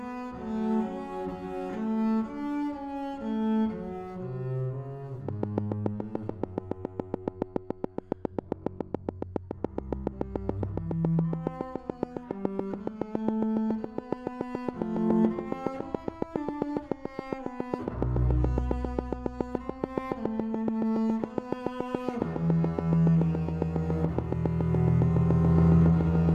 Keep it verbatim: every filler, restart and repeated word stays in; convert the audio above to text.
(no speech)